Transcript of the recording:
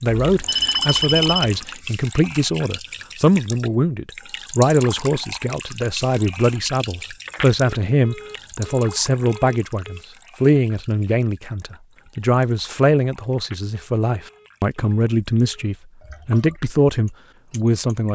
They rode as for their lives in complete disorder. Some of them were wounded. Riderless horses galloped at their side with bloody saddles. Close after him there followed several baggage wagons, fleeing at an ungainly canter, the drivers flailing at the horses as if for life. Might come readily to mischief, and Dick bethought him with something like